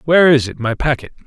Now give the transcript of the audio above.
Where is it, my packet?